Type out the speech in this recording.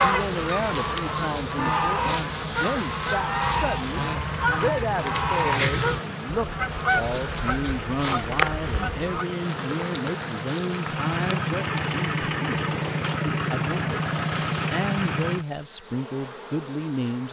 He went around a few times in the first. Then he stopped suddenly, spread out his forelegs, and looked. All teams run wild, and every engineer makes his own time just as he pleases. The Adventists, and they have sprinkled goodly names